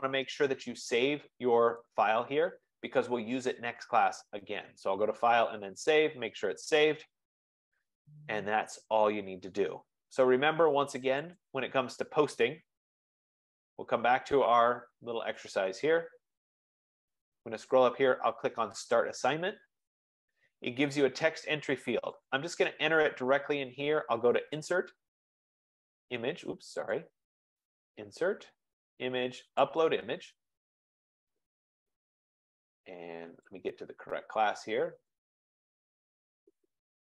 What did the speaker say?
to make sure that you save your file here because we'll use it next class again. So I'll go to File and then Save, make sure it's saved. And that's all you need to do. So remember, once again, when it comes to posting, we'll come back to our little exercise here. I'm going to scroll up here. I'll click on Start Assignment. It gives you a text entry field. I'm just going to enter it directly in here. I'll go to Insert, Image, Insert, Image, Upload Image. And let me get to the correct class here.